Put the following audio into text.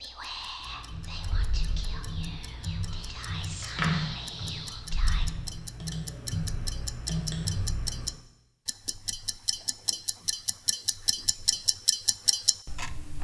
Beware, they want to kill you. You will die suddenly. You will die.